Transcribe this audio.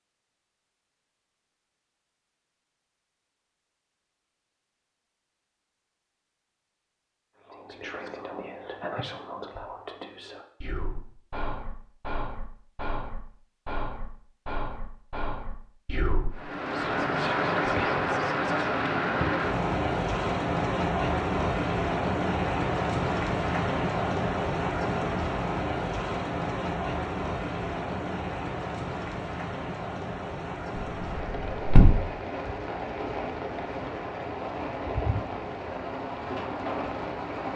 To trust it in the end, and I shall not allow him to do so. You